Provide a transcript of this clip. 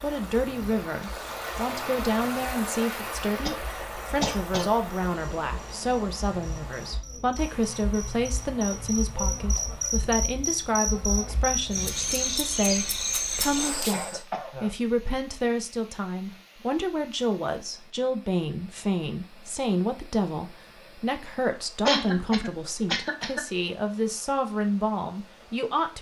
What a dirty river. Want to go down there and see if it's dirty? French River is all brown or black, so were southern rivers. Monte Cristo replaced the notes in his pocket with that indescribable expression which seemed to say, "Come reflect. If you repent, there is still time." Wonder where Jill was. Jill Bane, Fane, Sane, what the devil? Neck hurts, dark uncomfortable seat, kissy of this sovereign balm. You ought to